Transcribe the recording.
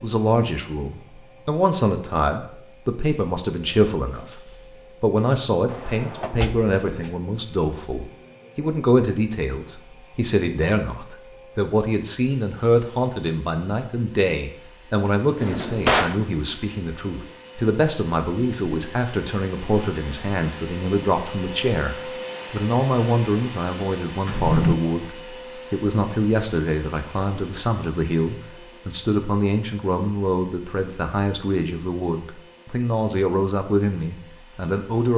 was a largish room, and once on a time the paper must have been cheerful enough. But when I saw it, paint, paper, and everything were most doleful. He wouldn't go into details. He said he dare not, that what he had seen and heard haunted him by night and day, and when I looked in his face I knew he was speaking the truth. To the best of my belief, it was after turning the portrait in his hands that he nearly dropped from the chair. But in all my wanderings I avoided one part of the wood. It was not till yesterday that I climbed to the summit of the hill and stood upon the ancient Roman road that threads the highest ridge of the wood. Something nausea rose up within me, and an odor